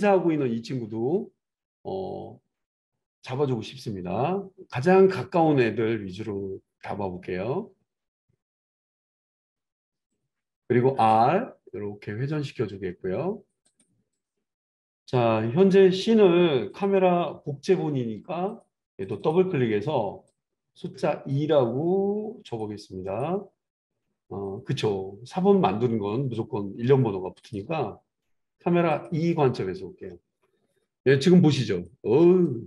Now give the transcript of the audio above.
인사하고 있는 이 친구도 잡아주고 싶습니다. 가장 가까운 애들 위주로 잡아볼게요. 그리고 R 이렇게 회전시켜 주겠고요. 자, 현재 씬을 카메라 복제본이니까 얘도 더블 클릭해서 숫자 2라고 줘보겠습니다. 그쵸. 4번 만드는 건 무조건 일련 번호가 붙으니까 카메라 2 관점에서 볼게요. 예, 지금 보시죠.